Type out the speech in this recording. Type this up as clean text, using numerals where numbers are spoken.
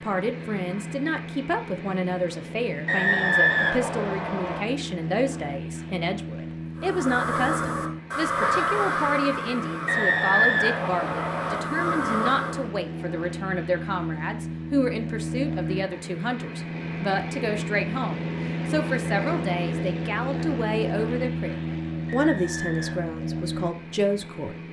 Parted friends did not keep up with one another's affair by means of epistolary communication in those days in Edgewood. It was not the custom. This particular party of Indians who had followed Dick Bartlett determined not to wait for the return of their comrades who were in pursuit of the other 2 hunters, but to go straight home. So for several days they galloped away over the prairie. One of these tennis grounds was called Joe's Court.